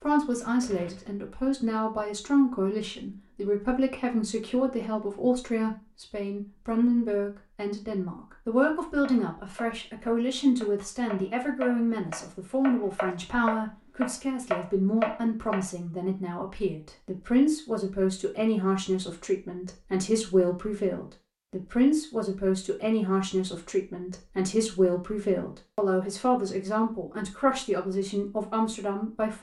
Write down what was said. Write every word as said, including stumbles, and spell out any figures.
France was isolated and opposed now by a strong coalition, the Republic having secured the help of Austria, Spain, Brandenburg and Denmark. The work of building up afresh a coalition to withstand the ever-growing menace of the formidable French power could scarcely have been more unpromising than it now appeared. The prince was opposed to any harshness of treatment, and his will prevailed. The prince was opposed to any harshness of treatment, and his will prevailed. Follow his father's example and crush the opposition of Amsterdam by